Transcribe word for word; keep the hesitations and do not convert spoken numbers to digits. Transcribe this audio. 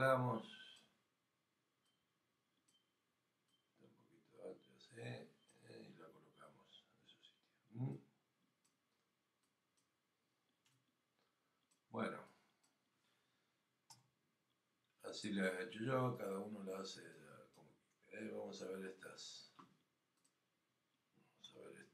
Vamos. Un poquito alto, así, y la colocamos en su sitio. Bueno, así la he hecho yo, cada uno la hace como quiere. Vamos a ver estas. Vamos a ver estas.